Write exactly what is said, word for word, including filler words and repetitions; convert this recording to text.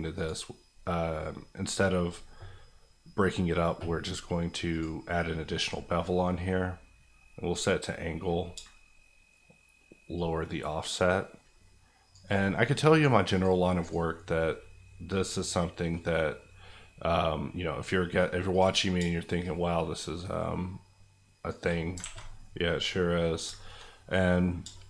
into this, uh, instead of breaking it up, we're just going to add an additional bevel on here. We'll set it to angle, lower the offset. And I could tell you in my general line of work that this is something that, um, you know, if you're if you're watching me and you're thinking, wow, this is um, a thing. Yeah, it sure is. And